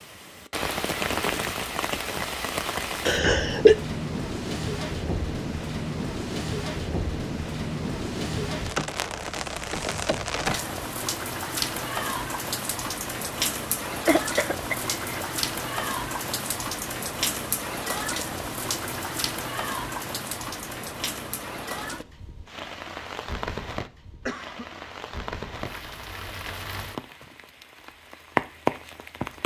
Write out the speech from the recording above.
(no speech)